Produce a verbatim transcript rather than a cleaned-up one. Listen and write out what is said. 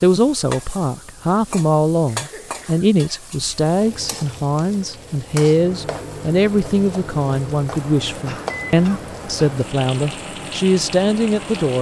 There was also a park half a mile long, and in it were stags and hinds and hares and everything of the kind one could wish for. "And," said the flounder, "she is standing at the door